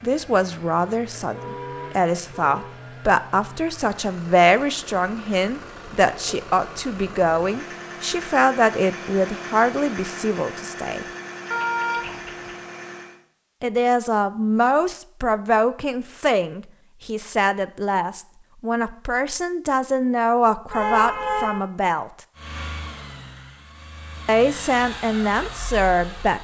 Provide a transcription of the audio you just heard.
This was rather sudden, Alice thought, but after such a very strong hint that she ought to be going, she felt that it would hardly be civil to stay. "It is a most provoking thing," he said at last, "when a person doesn't know a cravat from a belt." "They sent an answer back